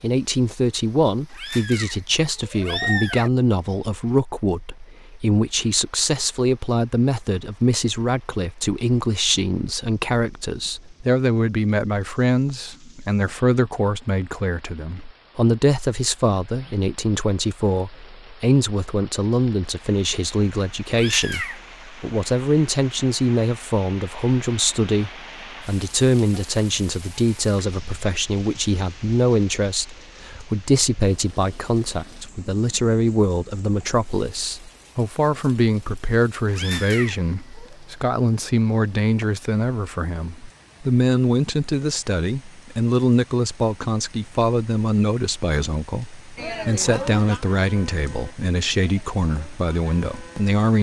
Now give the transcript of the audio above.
In 1831 he visited Chesterfield and began the novel of Rookwood, in which he successfully applied the method of Mrs. Radcliffe to English scenes and characters. There they would be met by friends, and their further course made clear to them. On the death of his father in 1824, Ainsworth went to London to finish his legal education, but whatever intentions he may have formed of humdrum study and determined attention to the details of a profession in which he had no interest, were dissipated by contact with the literary world of the metropolis. Though far from being prepared for his invasion, Scotland seemed more dangerous than ever for him. The men went into the study, and little Nicholas Bolkonsky followed them unnoticed by his uncle, and sat down at the writing table in a shady corner by the window. And the army